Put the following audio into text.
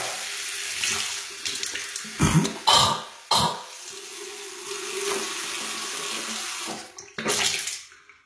(no speech)